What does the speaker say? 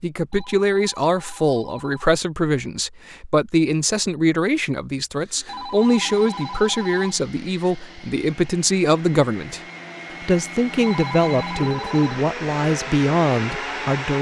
The capitularies are full of repressive provisions, but the incessant reiteration of these threats only shows the perseverance of the evil and the impotency of the government. Does thinking develop to include what lies beyond our